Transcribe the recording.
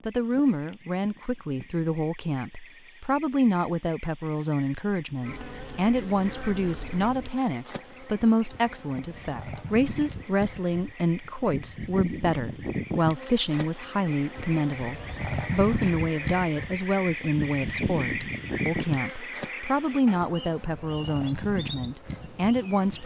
but the rumor ran quickly through the whole camp, probably not without Pepperell's own encouragement, and at once produced not a panic, but the most excellent effect. Races, wrestling, and quoits were better, while fishing was highly commendable, both in the way of diet as well as in the way of sport. Whole camp, probably not without Pepperell's own encouragement, and at once